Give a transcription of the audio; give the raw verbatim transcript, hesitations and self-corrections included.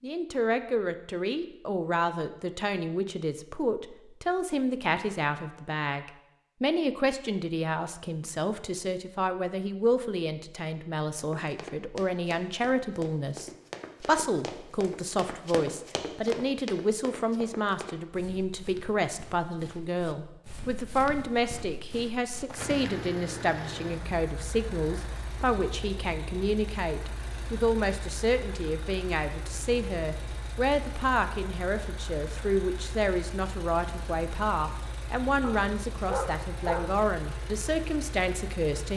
The interrogatory, or rather the tone in which it is put, tells him the cat is out of the bag. Many a question did he ask himself to certify whether he wilfully entertained malice or hatred, or any uncharitableness. "Bustle!" called the soft voice, but it needed a whistle from his master to bring him to be caressed by the little girl. With the foreign domestic, he has succeeded in establishing a code of signals by which he can communicate, with almost a certainty of being able to see her. Rare the park in Herefordshire through which there is not a right-of-way path, and one runs across that of Llangorren. The circumstance occurs to